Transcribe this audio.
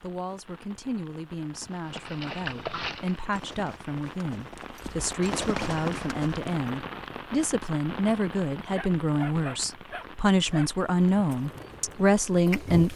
The walls were continually being smashed from without and patched up from within. The streets were plowed from end to end. Discipline, never good, had been growing worse. Punishments were unknown. Wrestling and